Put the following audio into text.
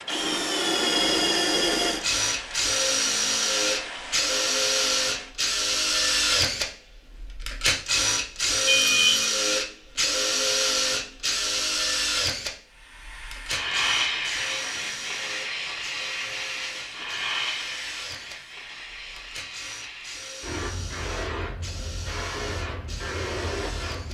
(no speech)